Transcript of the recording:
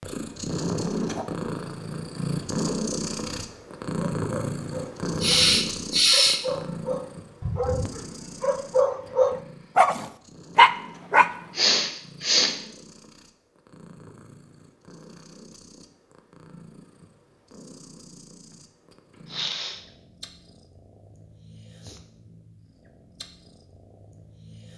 (no speech)